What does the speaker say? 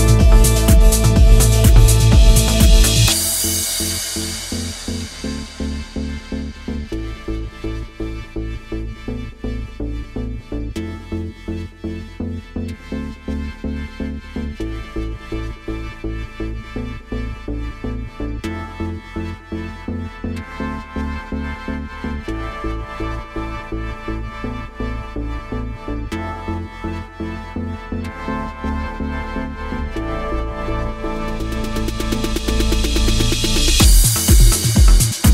(no speech)